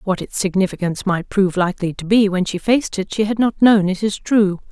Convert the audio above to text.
What its significance might prove likely to be when she faced it, she had not known, it is true.